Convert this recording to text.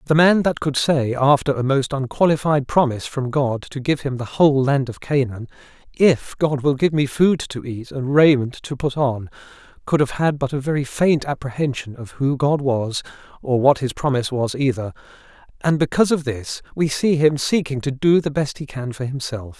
The man that could say, after a most unqualified promise from God to give him the whole land of Canaan, "If God will give me food to eat and raiment to put on," could have had but a very faint apprehension of who God was, or what his promise was either, and because of this we see him seeking to do the best he can for himself.